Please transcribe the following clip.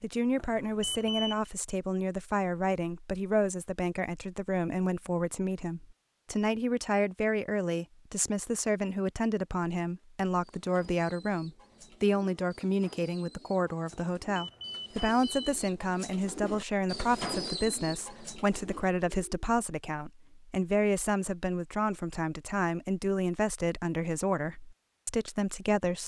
The junior partner was sitting at an office table near the fire writing, but he rose as the banker entered the room and went forward to meet him. Tonight he retired very early, dismissed the servant who attended upon him, and locked the door of the outer room, the only door communicating with the corridor of the hotel. The balance of this income and his double share in the profits of the business went to the credit of his deposit account, and various sums have been withdrawn from time to time and duly invested under his order. Stitch them together